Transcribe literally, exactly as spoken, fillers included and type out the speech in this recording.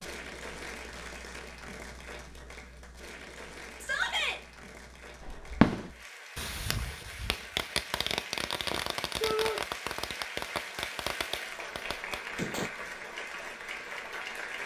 (no speech)